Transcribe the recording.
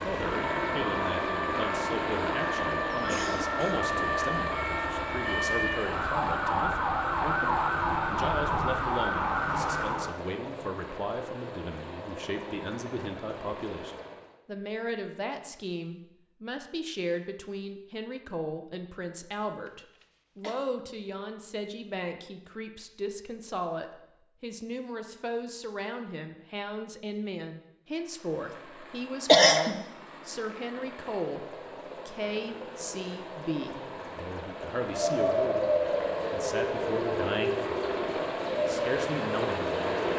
Well, there is a feeling that unsolicited action or comment is almost too extended. His previous arbitrary conduct to nothing. And Giles was left alone with the suspense of waiting for a reply from the divinity who shaped the ends of the Hintot population. The merit of that scheme must be shared between Henry Cole and Prince Albert. Lo, to yon sedgy bank he creeps disconsolate. His numerous foes surround him, hounds and men. Henceforth he was called Sir Henry Cole, K.C.B. Though he could hardly see a word, and sat before the dying foe, scarcely knowing